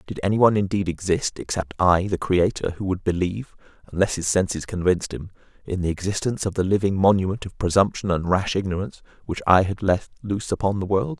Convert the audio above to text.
Did anyone indeed exist except I, the Creator, who would believe, unless his senses convinced him, in the existence of the living monument of presumption and rash ignorance which I had let loose upon the world?